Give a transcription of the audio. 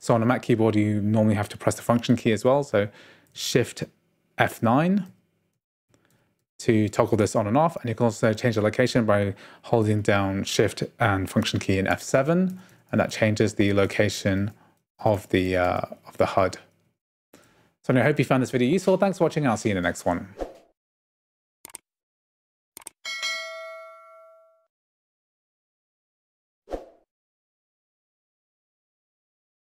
So on a Mac keyboard, you normally have to press the function key as well. So Shift F9 to toggle this on and off. And you can also change the location by holding down Shift and function key in F7, and that changes the location of the HUD. So I hope you found this video useful. Thanks for watching, and I'll see you in the next one.